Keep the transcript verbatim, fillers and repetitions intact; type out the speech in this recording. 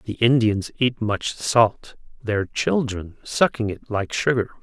The Indians eat much salt, their children sucking it like sugar.